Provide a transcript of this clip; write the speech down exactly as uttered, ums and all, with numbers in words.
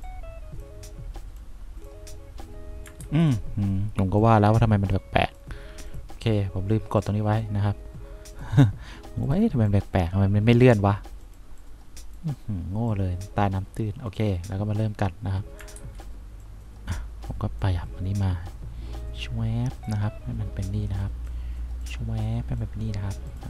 อืมผมก็ว่าแล้วว่าทำไมมันแปลกๆโอเคผมลืมกดตรงนี้ไว้นะครับผมว่าทำไมมันแปลกๆทำไมมันไม่เลื่อนวะโง่เลยใต้น้ำตื้นโอเคแล้วก็มาเริ่มกันนะครับผมก็ไปอันนี้มาชวบนะครับให้มันเป็นนี่นะครับชวบให้มันเป็นนี่นะครับ